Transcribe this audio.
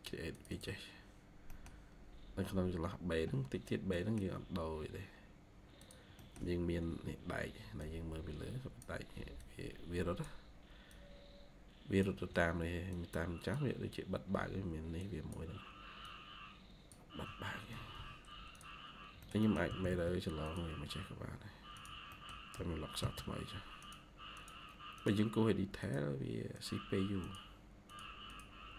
cái bị chạy anh không cho là bể nó tích thiết bể nó như đầu đây nhưng miền đại là nhưng mới bị lỡ tại virus tam này tam chắc vậy để chị bật bạc cái miền này về mỗi lần bật bạc thế nhưng mà ảnh mấy đấy cho lo người mà chạy các bạn này tôi mình lọc sọt mấy cho bây giờ cô phải đi thế vì CPU